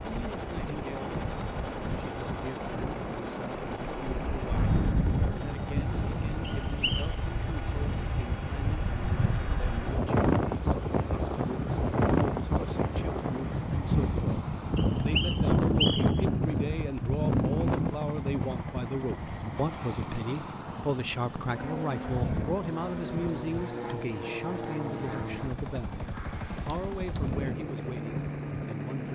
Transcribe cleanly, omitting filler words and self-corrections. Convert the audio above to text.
Miss Nightingale, she is a gift from beside his beautiful wife, that again and again give me help and counsel in planning and directing their new charities, hospitals, homes for sick children, and so forth. They let down the roping every day and draw all the flour they want by the rope. What was a pity, for the sharp crack of a rifle brought him out of his musings to gaze sharply in the direction of the bell, far away from where he was waiting, and one